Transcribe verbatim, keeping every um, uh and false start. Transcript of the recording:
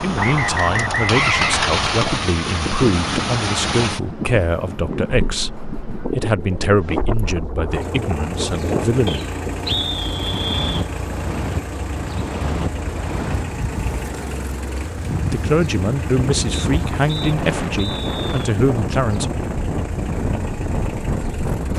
In the meantime, her ladyship's health rapidly improved under the skillful care of Doctor X. It had been terribly injured by their ignorance and villainy. The clergyman whom Missus Freak hanged in effigy, and to whom Clarence